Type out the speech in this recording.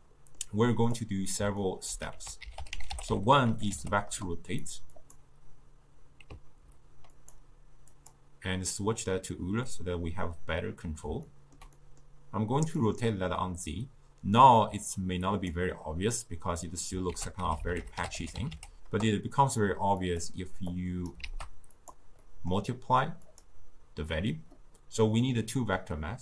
we're going to do several steps. So one is vector rotate, and switch that to ruler so that we have better control. I'm going to rotate that on Z. Now it may not be very obvious because it still looks like kind of very patchy thing, but it becomes very obvious if you multiply the value. So we need a 2 vector math.